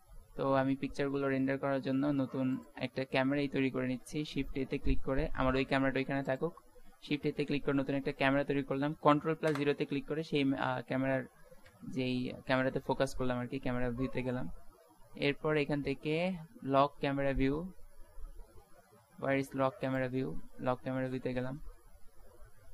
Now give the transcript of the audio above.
তো আমি পিকচারগুলো রেন্ডার করার জন্য নতুন একটা ক্যামেরাই তৈরি করে নিচ্ছি। শিফট এতে ক্লিক করে আমার ওই ক্যামেরাটা ওইখানে থাকুক, শিফট এতে ক্লিক করে নতুন একটা ক্যামেরা তৈরি করলাম। Ctrl+0 তে ক্লিক করে সেই ক্যামেরার যেই ক্যামেরাতে ফোকাস করলাম আর কি, ক্যামেরা ভিউতে গেলাম। এরপর এখান থেকে lock camera view, where is lock camera view, lock camera ভিউতে গেলাম।